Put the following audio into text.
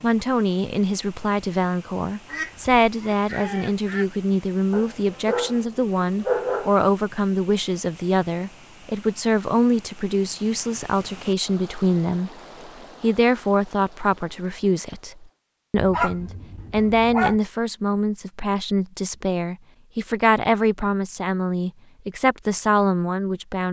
Montoni, in his reply to Valancourt, said, that as an interview could neither remove the objections of the one, or overcome the wishes of the other, it would serve only to produce useless altercation between them. He therefore thought proper to refuse it. Opened, and then, in the first moments of passionate despair, he forgot every promise to Emily, except the solemn one which bound